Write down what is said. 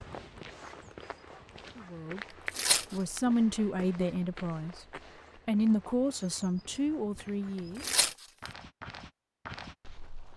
was summoned to aid their enterprise, and in the course of some 2 or 3 years,